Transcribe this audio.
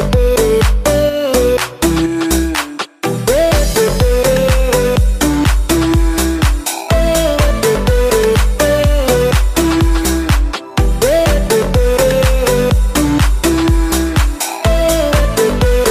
(no speech)